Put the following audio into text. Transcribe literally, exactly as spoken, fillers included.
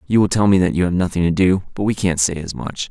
You will tell me that you have nothing to do, but we can't say as much.